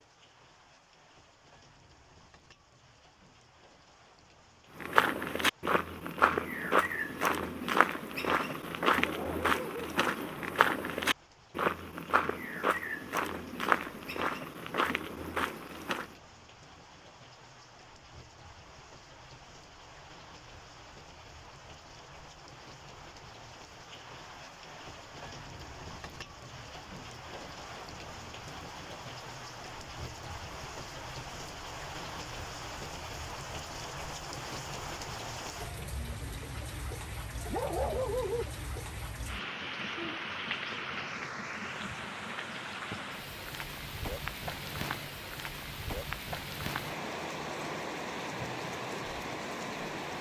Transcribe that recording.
(no speech)